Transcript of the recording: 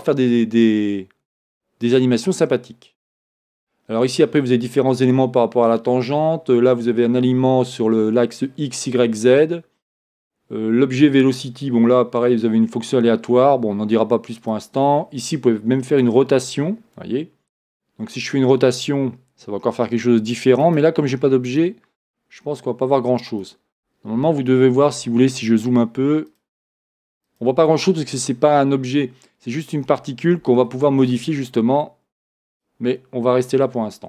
faire des animations sympathiques. Alors ici, après, vous avez différents éléments par rapport à la tangente. Là, vous avez un alignement sur l'axe X, Y, Z. L'objet Velocity, bon là, pareil, vous avez une fonction aléatoire. Bon, on n'en dira pas plus pour l'instant. Ici, vous pouvez même faire une rotation. Voyez. Donc si je fais une rotation, ça va encore faire quelque chose de différent. Mais là, comme je n'ai pas d'objet, je pense qu'on ne va pas voir grand-chose. Normalement, vous devez voir, si vous voulez, si je zoome un peu. On ne voit pas grand-chose parce que ce n'est pas un objet. C'est juste une particule qu'on va pouvoir modifier justement. Mais on va rester là pour l'instant.